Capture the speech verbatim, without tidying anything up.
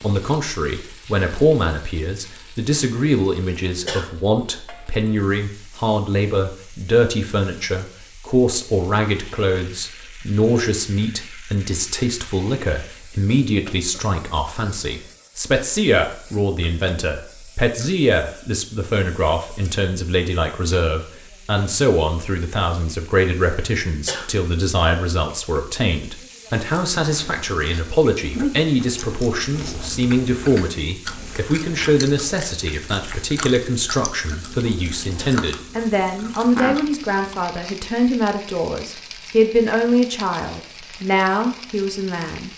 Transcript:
On the contrary, when a poor man appears, the disagreeable images of want, penury, hard labour, dirty furniture, coarse or ragged clothes, nauseous meat, and distasteful liquor immediately strike our fancy. "Spezia!" roared the inventor. "Petzia!" lisped the phonograph in tones of ladylike reserve, and so on through the thousands of graded repetitions till the desired results were obtained. And how satisfactory an apology for any disproportion or seeming deformity, if we can show the necessity of that particular construction for the use intended. And then, on the day when his grandfather had turned him out of doors, he had been only a child. Now he was a man.